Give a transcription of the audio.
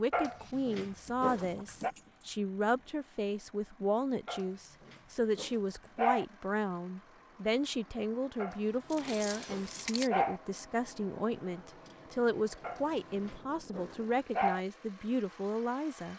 wicked queen saw this, she rubbed her face with walnut juice, so that she was quite brown. Then she tangled her beautiful hair and smeared it with disgusting ointment, till it was quite impossible to recognize the beautiful Eliza.